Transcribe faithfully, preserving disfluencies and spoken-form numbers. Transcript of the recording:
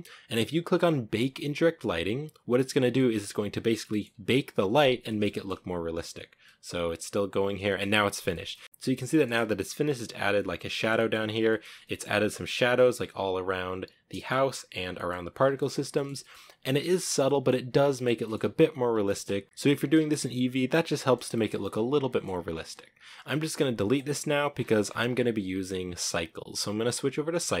And if you click on Bake Indirect Lighting, what it's going to do is it's going to basically bake the light and make it look more realistic. So it's still going here, and now it's finished. So you can see that now that it's finished, it's added like a shadow down here. It's added some shadows like all around the house and around the particle systems. And it is subtle, but it does make it look a bit more realistic. So if you're doing this in Eevee, that just helps to make it look a little bit more realistic. I'm just going to delete this now because I'm going to be using cycles. So I'm going to switch over to cycles.